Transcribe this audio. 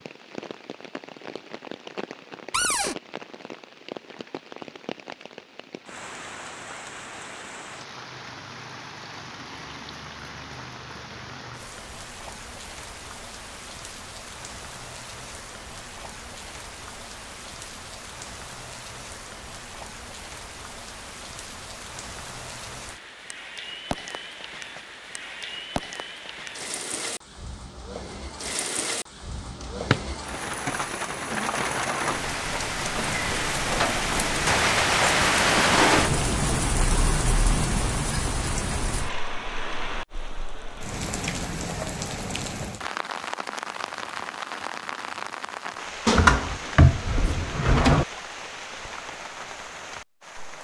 (no speech)